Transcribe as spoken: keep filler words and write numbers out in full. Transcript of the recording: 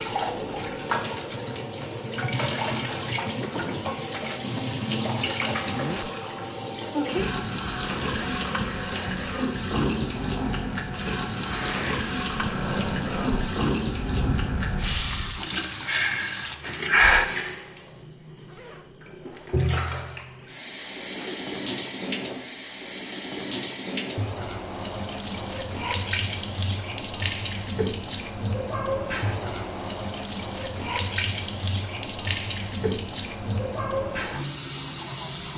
(no speech)